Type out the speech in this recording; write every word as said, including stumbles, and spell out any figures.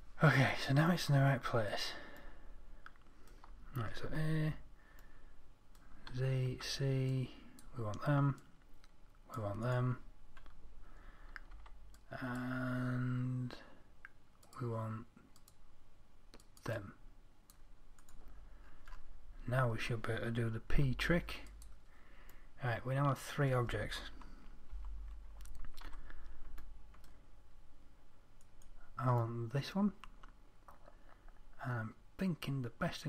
Okay, so now it's in the right place. Right, so A, Z, C, we want them, we want them, and we want them. Now we should be able to do the P trick. Alright, we now have three objects. I want this one. I'm thinking the best thing